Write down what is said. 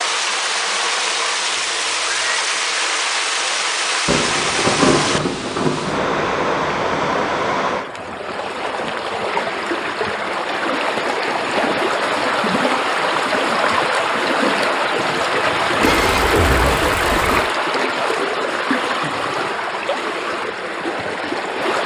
(no speech)